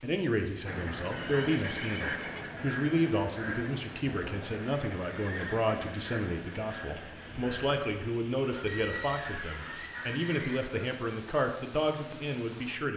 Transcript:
At any rate, he said to himself, there will be no scandal. He was relieved also because Mr. Tebrick had said nothing about going abroad to disseminate the gospel. Most likely, he would notice that he had a fox with him, and even if he left the hamper in the cart, the dogs at the inn would be sure to